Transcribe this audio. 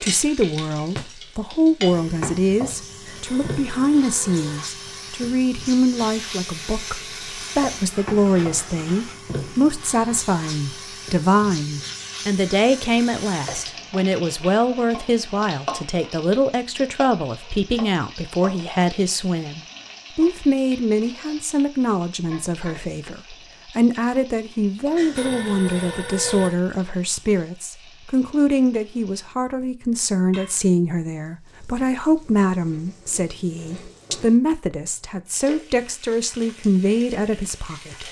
to see the world, the whole world as it is, to look behind the scenes, to read human life like a book. That was the glorious thing, most satisfying, divine. And the day came at last, when it was well worth his while to take the little extra trouble of peeping out before he had his swim. Booth made many handsome acknowledgments of her favor, and added that he very little wondered at the disorder of her spirits, concluding that he was heartily concerned at seeing her there. "But I hope, madam," said he, "the Methodist had so dexterously conveyed out of his pocket